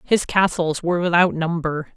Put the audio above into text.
His castles were without number.